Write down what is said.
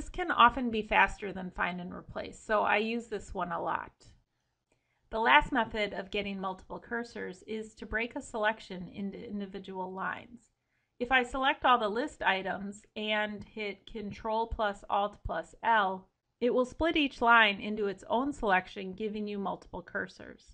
This can often be faster than find and replace, so I use this one a lot. The last method of getting multiple cursors is to break a selection into individual lines. If I select all the list items and hit Ctrl+Alt+L, it will split each line into its own selection, giving you multiple cursors.